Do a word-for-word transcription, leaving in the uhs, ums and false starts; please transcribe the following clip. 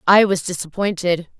I was disappointed.